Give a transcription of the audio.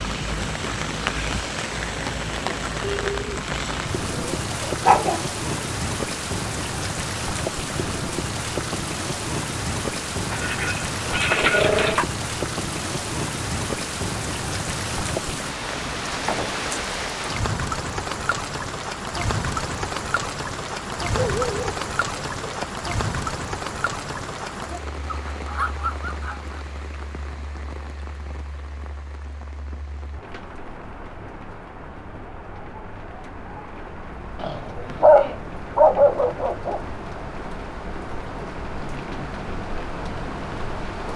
(no speech)